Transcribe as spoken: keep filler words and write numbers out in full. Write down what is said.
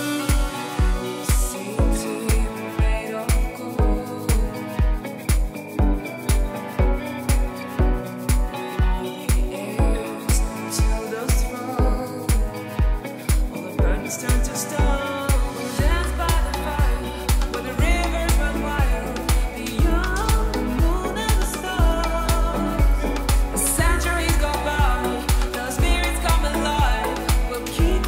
(no speech)